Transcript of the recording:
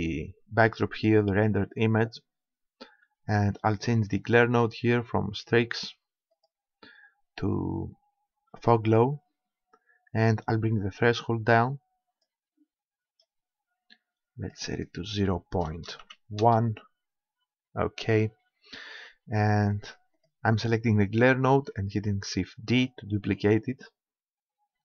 backdrop here, the rendered image, and I'll change the glare node here from streaks to fog glow, and I'll bring the threshold down. Let's set it to 0.1. OK, and I'm selecting the glare node and hitting Shift D to duplicate it.